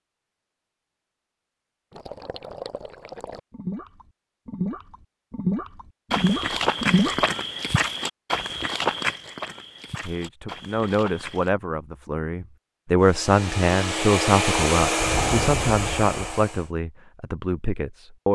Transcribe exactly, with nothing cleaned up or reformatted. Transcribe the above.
Page took no notice whatever of the flurry. They were a sun-tanned, philosophical lot, who sometimes shot reflectively at the blue pickets, or